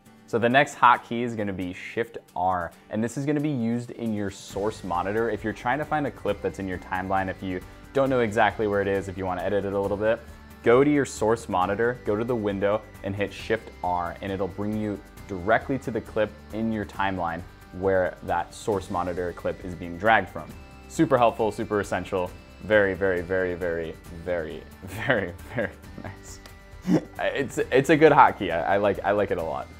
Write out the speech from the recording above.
So the next hotkey is gonna be Shift R, and this is gonna be used in your source monitor. If you're trying to find a clip that's in your timeline, if you don't know exactly where it is, if you wanna edit it a little bit, go to your source monitor, go to the window and hit Shift R, and it'll bring you directly to the clip in your timeline where that source monitor clip is being dragged from. Super helpful, super essential, very, very, very, very, very, very, very nice. It's a good hotkey. I like it a lot.